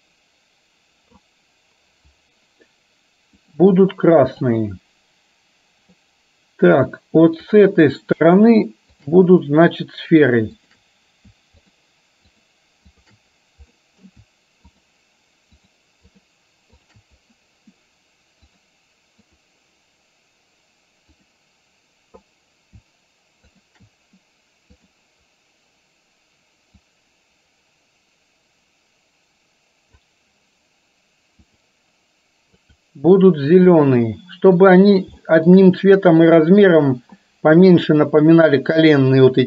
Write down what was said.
будут красные. Так, вот с этой стороны будут, значит, сферы. Будут зеленые, чтобы они одним цветом и размером поменьше напоминали коленные вот эти